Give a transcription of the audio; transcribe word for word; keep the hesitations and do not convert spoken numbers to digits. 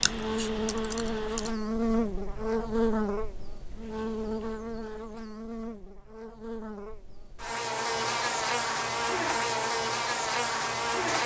(no speech)